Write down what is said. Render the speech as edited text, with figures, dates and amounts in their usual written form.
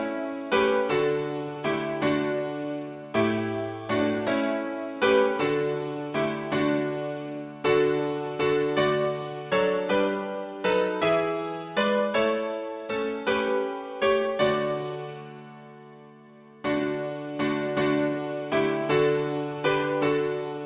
(no speech)